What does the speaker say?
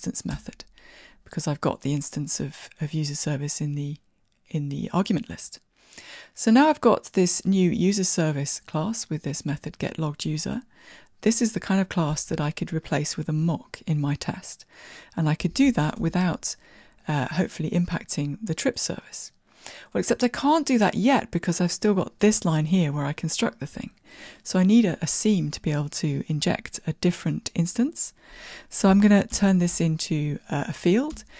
instance method, because I've got the instance of user service in the argument list. So now I've got this new user service class with this method getLoggedUser. This is the kind of class that I could replace with a mock in my test. And I could do that without hopefully impacting the trip service. Well, except I can't do that yet because I've still got this line here where I construct the thing. So I need a seam to be able to inject a different instance. So I'm going to turn this into a field,